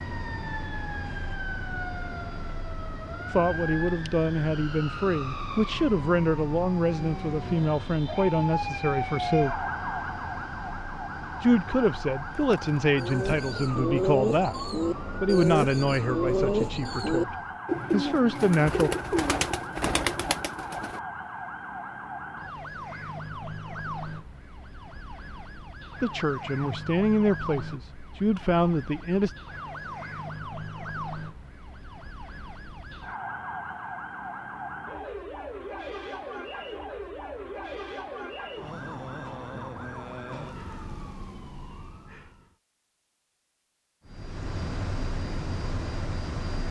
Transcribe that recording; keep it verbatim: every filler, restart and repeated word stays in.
thought what he would have done had he been free, which should have rendered a long residence with a female friend quite unnecessary for Sue. Jude could have said Philliton's age entitles him to be called that, but he would not annoy her by such a cheap retort. His first and natural... the church and were standing in their places. Jude found that the antis...